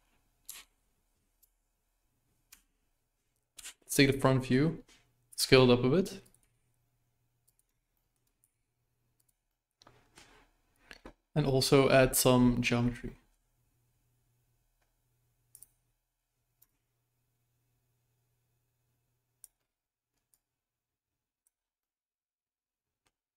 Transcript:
Let's take the front view, scale it up a bit. And also add some geometry.